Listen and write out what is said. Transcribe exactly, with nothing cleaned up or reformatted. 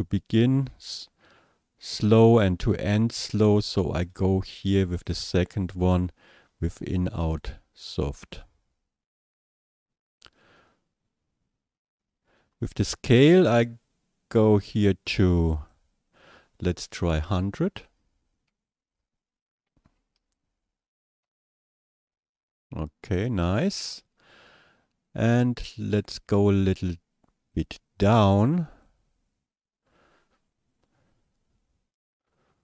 to begin slow and to end slow, so I go here with the second one with in out soft. With the scale I go here to, let's try one hundred. Okay, nice. And let's go a little bit down.